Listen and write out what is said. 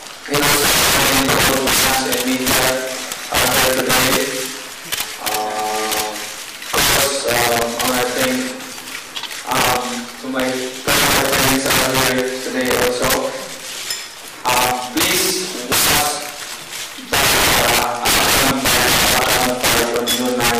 (no speech)